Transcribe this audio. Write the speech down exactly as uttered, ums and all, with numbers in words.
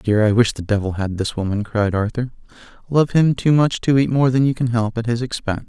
"Here I wish the devil had this woman," cried Arthur. "Love him too much to eat more than you can help at his expense.